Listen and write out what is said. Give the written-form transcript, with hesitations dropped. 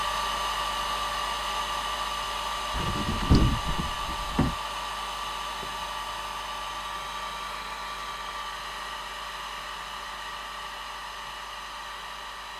(no speech)